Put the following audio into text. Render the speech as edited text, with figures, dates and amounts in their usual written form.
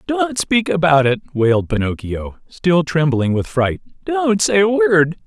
"Don't speak about it," wailed Pinocchio, still trembling with fright. "Don't say a word."